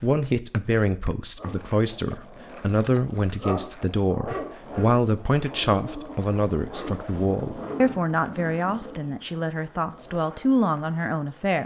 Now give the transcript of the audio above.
One hit a bearing post of the cloister, another went against the door, while the pointed shaft of another struck the wall. Therefore not very often that she let her thoughts dwell too long on her own affair.